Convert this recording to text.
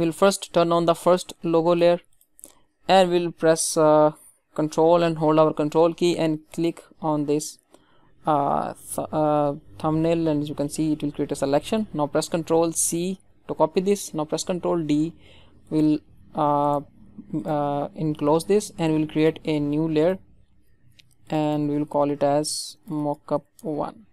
We'll first turn on the first logo layer and we'll press Control and hold our Control key and click on this thumbnail, and as you can see it will create a selection. Now press Control C to copy this. Now press Control D. We'll enclose this and we'll create a new layer and we'll call it as mockup 1.